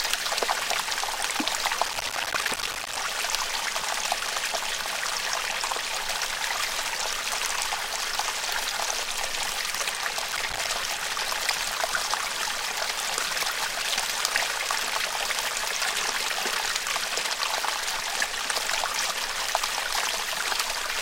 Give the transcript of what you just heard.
(no speech)